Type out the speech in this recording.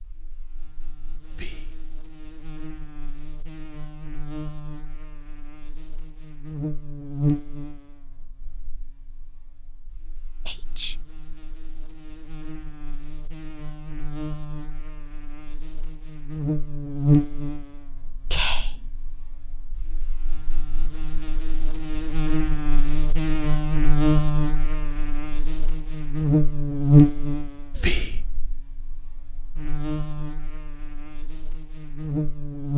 (no speech)